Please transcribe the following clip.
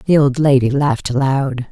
The old lady laughed aloud.